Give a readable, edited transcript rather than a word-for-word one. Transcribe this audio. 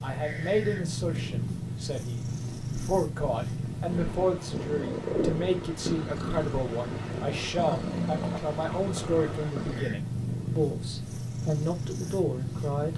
I have made an assertion, said he, before God and before the jury, to make it seem a credible one. I shall tell my own story from the beginning. Pause, and knocked at the door and cried,